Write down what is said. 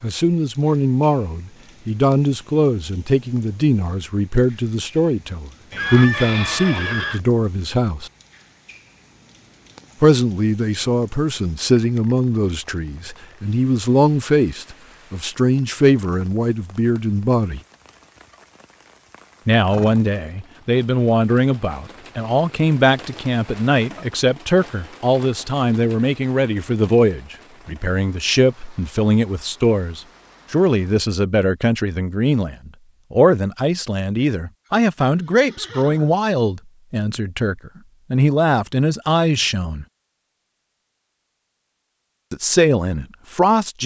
As soon as morning morrowed, he donned his clothes, and taking the dinars, repaired to the storyteller, whom he found seated at the door of his house. Presently they saw a person sitting among those trees, and he was long-faced, of strange favour, and white of beard and body. Now one day they had been wandering about, and all came back to camp at night except Tyrker. All this time they were making ready for the voyage, repairing the ship and filling it with stores. "Surely this is a better country than Greenland, or than Iceland either. I have found grapes growing wild," answered Tyrker, and he laughed and his eyes shone. "Sail in it. Frost